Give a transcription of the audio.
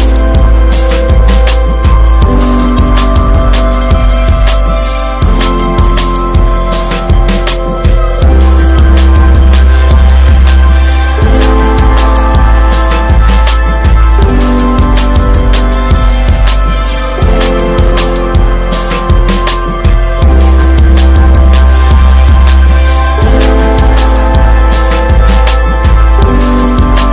(no speech)